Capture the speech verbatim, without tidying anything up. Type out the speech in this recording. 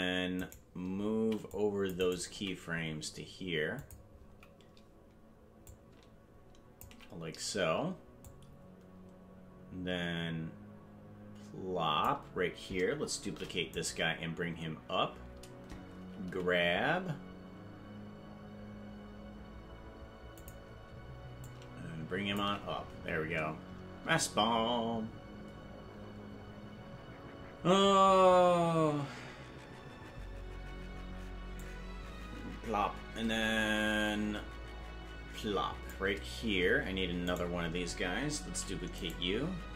and move over those keyframes to here, like so. And then plop right here. Let's duplicate this guy and bring him up. Grab. And bring him on up. There we go. Mass bomb. Oh. Plop. And then plop right here. I need another one of these guys. Let's duplicate you.